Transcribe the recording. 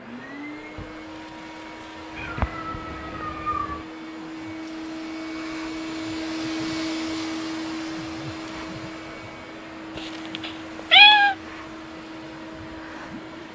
(no speech)